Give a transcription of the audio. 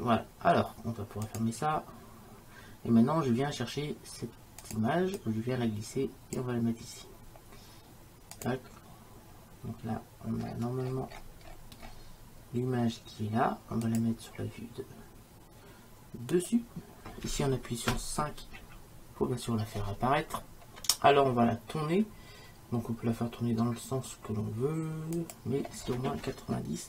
Voilà, alors on va pouvoir fermer ça. Et maintenant je viens chercher cette image, je viens la glisser et on va la mettre ici. Tac. Donc là on a normalement l'image qui est là, on va la mettre sur la vue dessus. Ici on appuie sur 5 pour bien sûr la faire apparaître. Alors on va la tourner, donc on peut la faire tourner dans le sens que l'on veut, mais sur moins 90